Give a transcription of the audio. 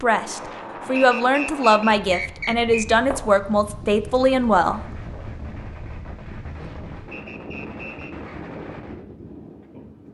Breast, for you have learned to love my gift, and it has done its work most faithfully and well.